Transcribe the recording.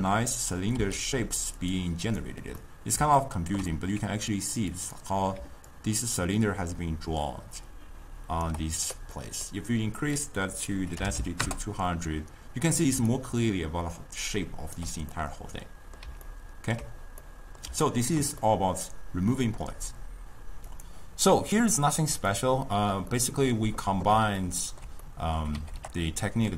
nice cylinder shapes being generated. It's kind of confusing, but you can actually see how this cylinder has been drawn on this place. If you increase that to the density to 200, you can see it's more clearly about the shape of this entire whole thing. Okay, so this is all about removing points. So here's nothing special. Basically, we combined the technique